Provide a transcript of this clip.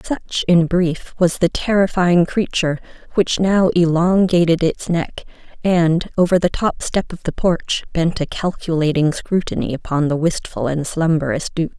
Such, in brief, was the terrifying creature which now elongated its neck, and, over the top step of the porch, bent a calculating scrutiny upon the wistful and slumberous Duke.